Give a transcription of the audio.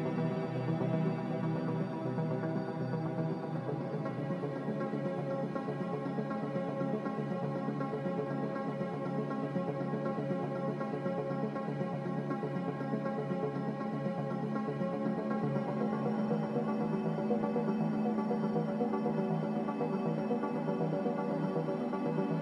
(no speech)